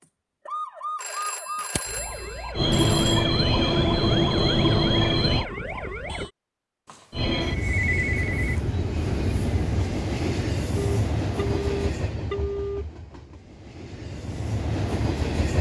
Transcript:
(no speech)